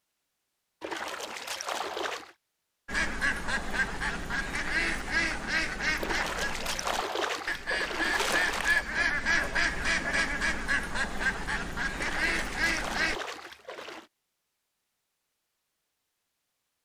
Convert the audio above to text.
(no speech)